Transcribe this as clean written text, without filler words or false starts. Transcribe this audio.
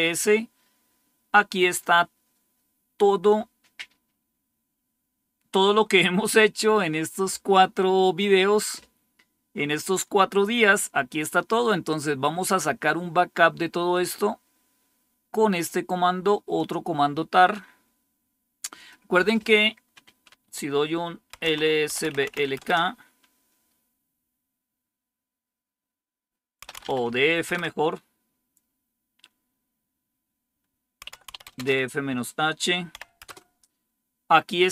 aquí está todo lo que hemos hecho en estos 4 videos, en estos 4 días. Aquí está todo. Entonces vamos a sacar un backup de todo esto con este comando, otro comando tar. Recuerden que si doy un lsblk o df mejor, df-h, aquí